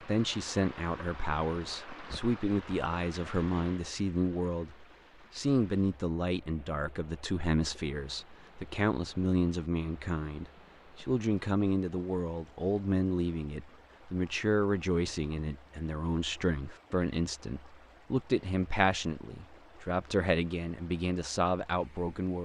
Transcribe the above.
Then she sent out her powers, sweeping with the eyes of her mind the seething world, seeing beneath the light and dark of the 2 hemispheres the countless millions of mankind, children coming into the world, old men leaving it, the mature rejoicing in it and their own strength. For an instant, looked at him passionately, dropped her head again, and began to sob out broken words.